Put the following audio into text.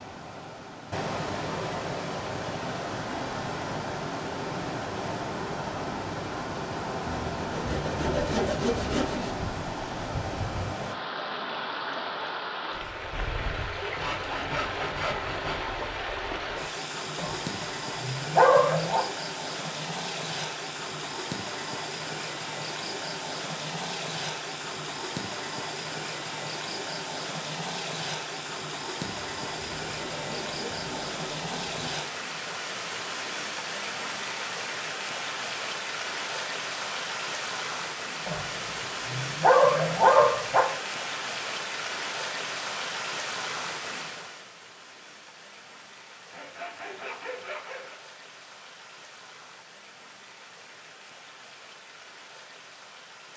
(no speech)